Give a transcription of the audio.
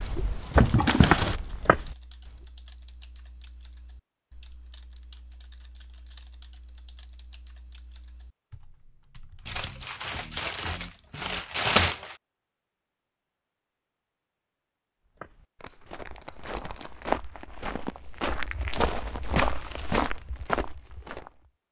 (no speech)